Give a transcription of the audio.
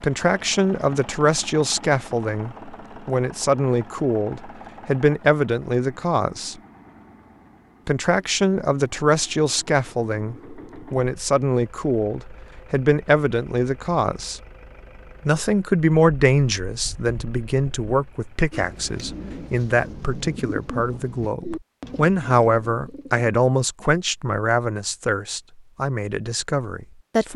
Contraction of the terrestrial scaffolding, when it suddenly cooled, had been evidently the cause. Contraction of the terrestrial scaffolding, when it suddenly cooled, had been evidently the cause. Nothing could be more dangerous than to begin to work with pickaxes in that particular part of the globe. When, however, I had almost quenched my ravenous thirst, I made a discovery.